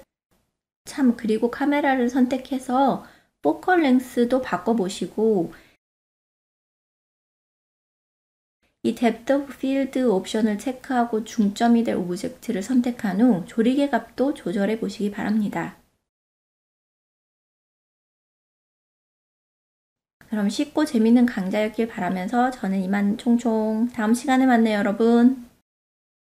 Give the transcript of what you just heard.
참, 그리고 카메라를 선택해서 포컬 랭스도 바꿔보시고 이 뎁트 오브 필드 옵션을 체크하고 중점이 될 오브젝트를 선택한 후 조리개 값도 조절해 보시기 바랍니다. 그럼 쉽고 재밌는 강좌였길 바라면서 저는 이만 총총. 다음 시간에 만나요, 여러분.